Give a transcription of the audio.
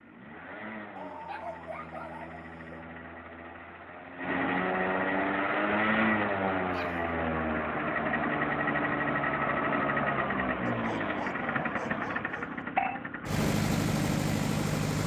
(no speech)